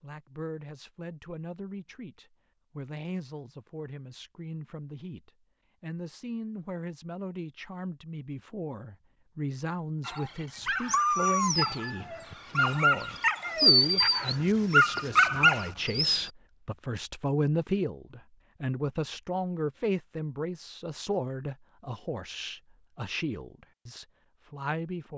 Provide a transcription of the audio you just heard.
Blackbird has fled to another retreat, where the hazels afford him a screen from the heat, and the scene where his melody charmed me before resounds with his sweet flowing ditty no more. True, a new mistress now I chase, the first foe in the field, and with a stronger faith embrace a sword, a horse, a shield. Fly before